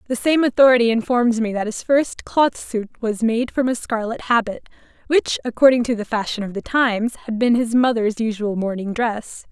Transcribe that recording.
The same authority informs me that his first cloth suit was made from a scarlet habit, which, according to the fashion of the times, had been his mother's usual morning dress.